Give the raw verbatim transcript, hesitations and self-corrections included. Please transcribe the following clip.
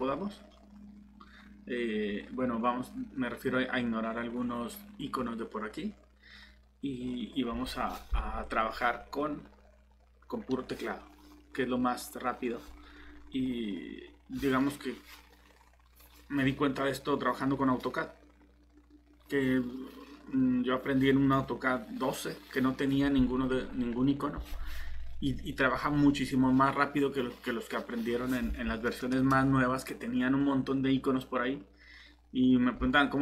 podamos. Eh, bueno, vamos, me refiero a ignorar algunos iconos de por aquí y, y vamos a, a trabajar con, con puro teclado, que es lo más rápido. Y digamos que me di cuenta de esto trabajando con AutoCAD, que yo aprendí en un AutoCAD doce que no tenía ninguno de, ningún icono y, y trabaja muchísimo más rápido que los que, los que aprendieron en, en las versiones más nuevas, que tenían un montón de iconos por ahí. Y me preguntaban, ¿cómo